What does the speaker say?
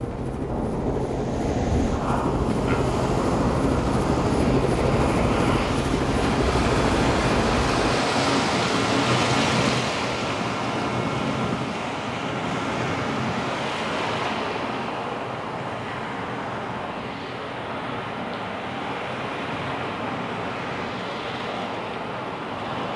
(no speech)